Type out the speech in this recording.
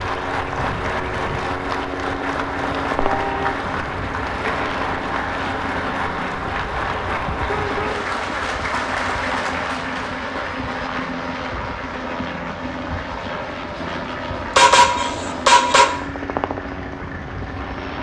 (no speech)